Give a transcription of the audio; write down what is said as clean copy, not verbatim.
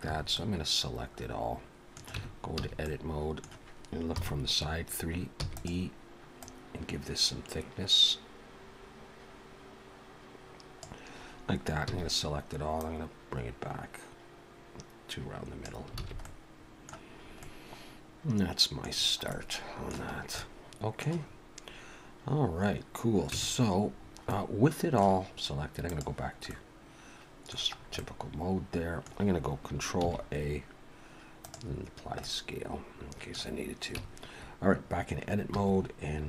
that, so I'm going to select it all. Go into edit mode and look from the side, 3E, and give this some thickness. Like that. I'm going to select it all. I'm going to bring it back to around the middle. And that's my start on that. Okay. All right, cool. So with it all selected, I'm going to go back to just typical mode there. I'm going to go Control A and apply scale in case I needed to. All right, back in edit mode, and